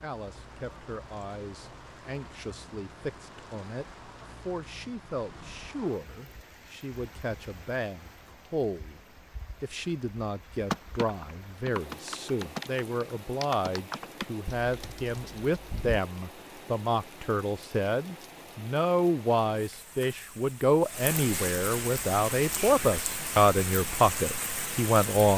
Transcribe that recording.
Alice kept her eyes anxiously fixed on it, for she felt sure she would catch a bad cold if she did not get dry very soon. They were obliged to have him with them, the Mock Turtle said. No wise fish would go anywhere without a porpoise. "God in your pocket," he went on.